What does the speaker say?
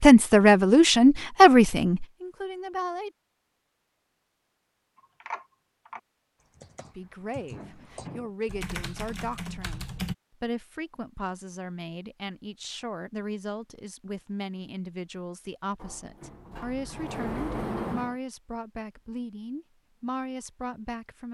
Since the revolution, everything, including the ballet, be grave. Your rigadoons are doctrine. But if frequent pauses are made, and each short, the result is with many individuals the opposite. Marius returned. Marius brought back bleeding. Marius brought back from